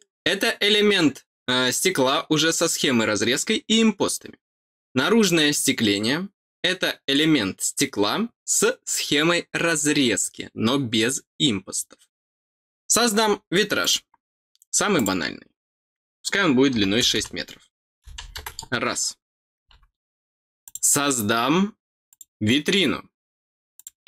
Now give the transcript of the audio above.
Это элемент стекла уже со схемой разрезкой и импостами. Наружное остекление – это элемент стекла с схемой разрезки, но без импостов. Создам витраж. Самый банальный. Пускай он будет длиной 6 метров. Раз. Создам витрину.